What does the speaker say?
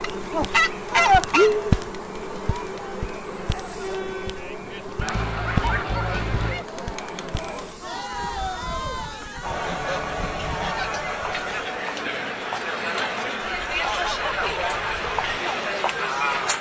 (no speech)